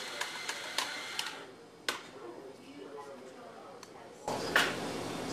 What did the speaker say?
(no speech)